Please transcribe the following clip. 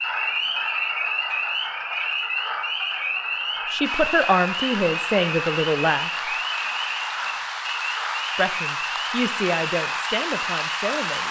She put her arm through his, saying with a little laugh, "Brecken, you see I don't stand upon ceremony.